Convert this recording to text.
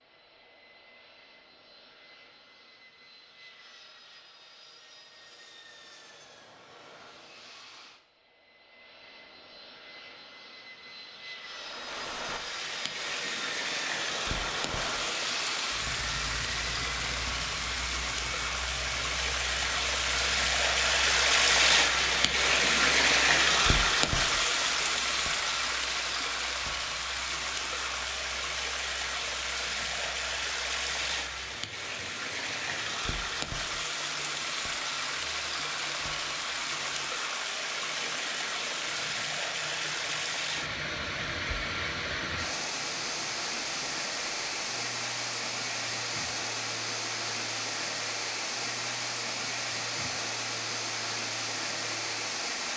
(no speech)